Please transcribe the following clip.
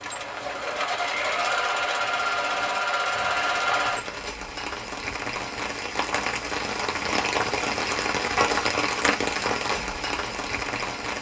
(no speech)